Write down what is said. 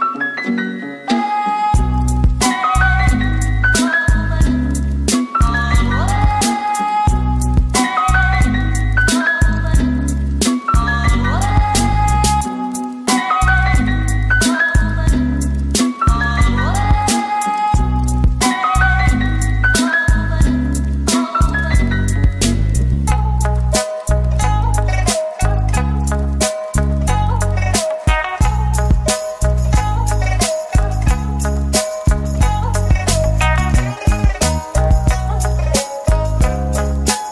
(no speech)